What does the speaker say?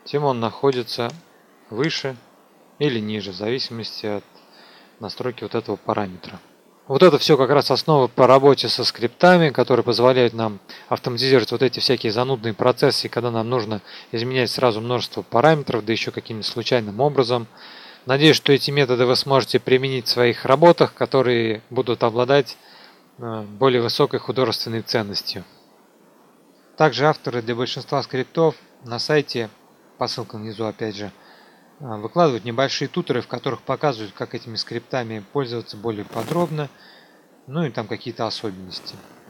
тем он находится выше или ниже, в зависимости от настройки вот этого параметра. Вот это все как раз основа по работе со скриптами, которые позволяют нам автоматизировать вот эти всякие занудные процессы, когда нам нужно изменять сразу множество параметров, да еще каким-то случайным образом. Надеюсь, что эти методы вы сможете применить в своих работах, которые будут обладать более высокой художественной ценностью. Также авторы для большинства скриптов на сайте, по ссылке внизу опять же, выкладывают небольшие туторы, в которых показывают, как этими скриптами пользоваться более подробно, ну и там какие-то особенности.